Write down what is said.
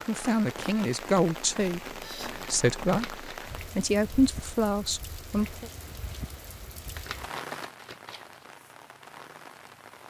"We found the king and his gold too," said Gluck, and he opened the flask and